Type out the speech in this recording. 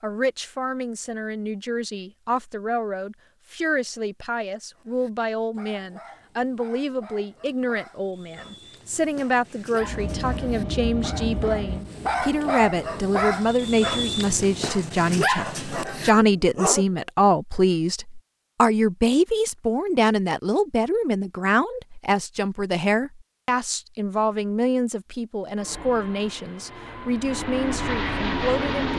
a rich farming center in New Jersey, off the railroad, furiously pious, ruled by old men, unbelievably ignorant old men, sitting about the grocery talking of James G. Blaine. Peter Rabbit delivered Mother Nature's message to Johnny Chuck. Johnny didn't seem at all pleased. "Are your babies born down in that little bedroom in the ground?" asked Jumper the Hare. Casts involving millions of people and a score of nations reduced Main Street from bloated and